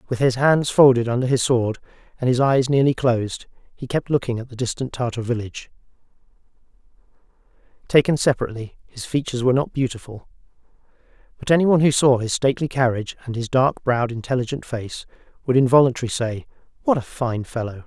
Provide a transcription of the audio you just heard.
With his hands folded under his sword and his eyes nearly closed, he kept looking at the distant Tartar village. Taken separately, his features were not beautiful, but anyone who saw his stately carriage and his dark-browed, intelligent face would involuntarily say, "What a fine fellow!"